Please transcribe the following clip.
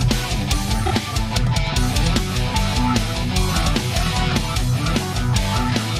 (no speech)